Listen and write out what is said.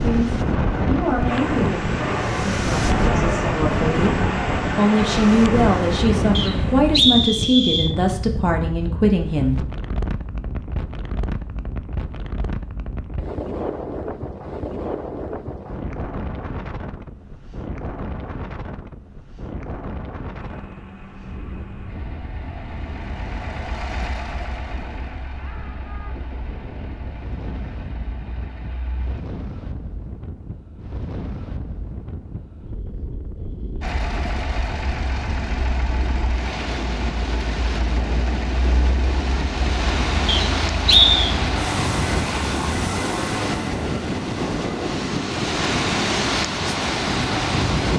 You are angry. Only she knew well that she suffered quite as much as he did in thus departing and quitting him.